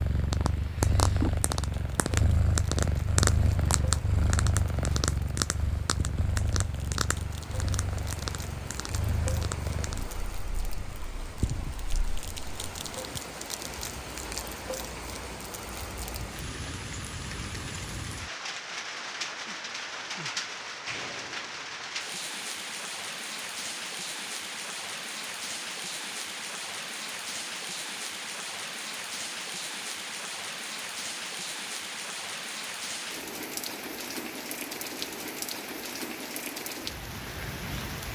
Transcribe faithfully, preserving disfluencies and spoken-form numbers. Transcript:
(no speech)